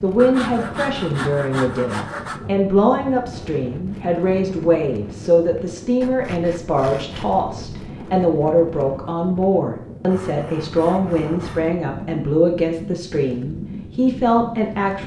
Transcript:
The wind had freshened during the day, and blowing upstream had raised waves so that the steamer and its barge tossed, and the water broke on board. At sunset, a strong wind sprang up and blew against the stream. He felt an actual